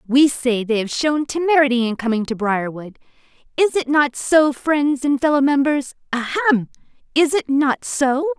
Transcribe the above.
We say they have shown temerity in coming to Briarwood. Is it not so, friends and fellow members? Ahem! Is it not so?